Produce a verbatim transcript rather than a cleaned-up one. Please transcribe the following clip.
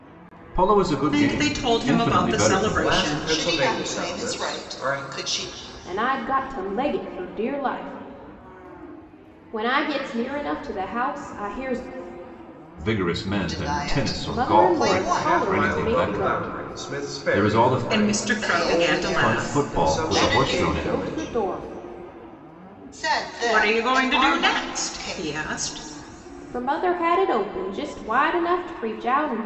Polo was a good game. I think they told him about the celebration. She got the claim is right. Or could she? And I've got to leg it for dear life. When I gets near enough to the house, I hears vigorous men and tennis or golf or anything like that. There was all the and Mister Crow began to laugh. Football with a horse thrown in it. What are you going to do next? He asked. Her mother had it open just wide enough to reach out and